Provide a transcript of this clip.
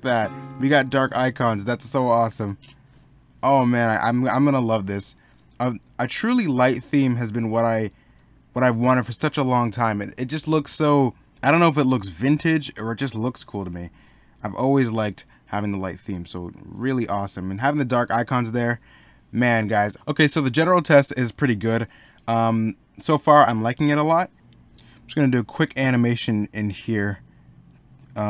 that. We got dark icons. That's so awesome. Oh man, I'm gonna love this. A truly light theme has been what I've wanted for such a long time. It just looks so, I don't know if it looks vintage or it just looks cool to me. I've always liked having the light theme, so really awesome. And having the dark icons there, man, guys. Okay, so the general test is pretty good. So far I'm liking it a lot. I'm just gonna do a quick animation in here.